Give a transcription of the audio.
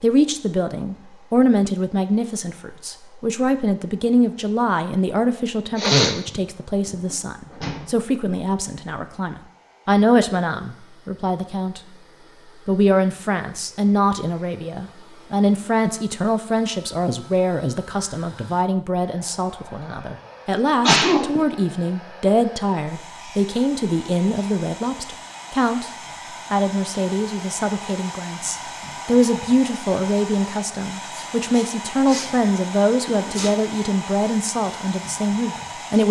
They reached the building, ornamented with magnificent fruits, which ripen at the beginning of July in the artificial temperature which takes the place of the sun, so frequently absent in our climate. "I know it, madame," replied the Count. "But we are in France, and not in Arabia, and in France eternal friendships are as rare as the custom of dividing bread and salt with one another." At last, toward evening, dead tired, they came to the Inn of the Red Lobster. "Count," added Mercedes with a supplicating glance, "there is a beautiful Arabian custom which makes eternal friends of those who have together eaten bread and salt under the same roof, and it